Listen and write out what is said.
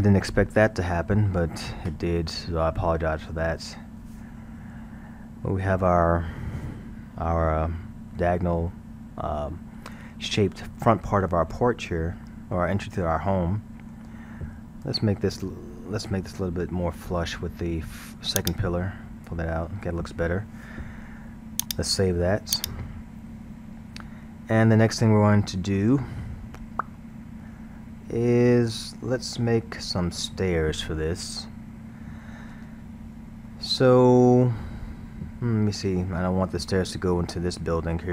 Didn't expect that to happen, but it did, so I apologize for that. But we have our diagonal shaped front part of our porch here, or our entry to our home. Let's make this a little bit more flush with the second pillar. Pull that out. Okay, it looks better. Let's save that. And the next thing we're going to do is let's make some stairs for this. So let me see. I don't want the stairs to go into this building here.